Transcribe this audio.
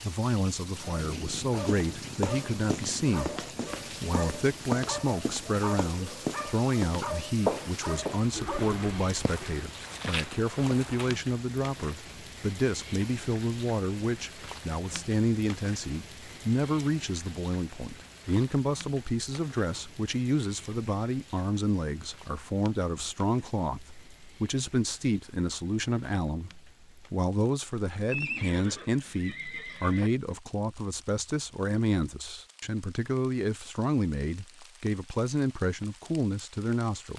The violence of the fire was so great that he could not be seen, while a thick black smoke spread around, throwing out a heat which was unsupportable by spectators. By a careful manipulation of the dropper, the disc may be filled with water which, notwithstanding the intense heat, never reaches the boiling point. The incombustible pieces of dress which he uses for the body, arms, and legs are formed out of strong cloth, which has been steeped in a solution of alum, while those for the head, hands, and feet are made of cloth of asbestos or amianthus, and particularly if strongly made, gave a pleasant impression of coolness to their nostrils.